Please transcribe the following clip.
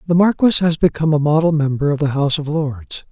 The Marquess has become a model member of the House of Lords.